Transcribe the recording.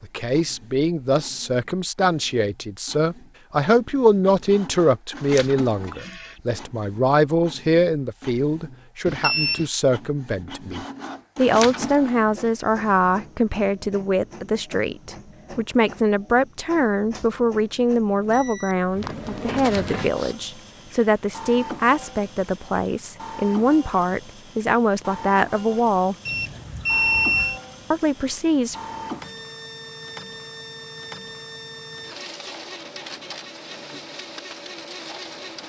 The case being thus circumstantiated, sir, I hope you will not interrupt me any longer, lest my rivals here in the field should happen to circumvent me. The old stone houses are high compared to the width of the street, which makes an abrupt turn before reaching the more level ground at the head of the village, so that the steep aspect of the place in one part is almost like that of a wall. Hardly perceives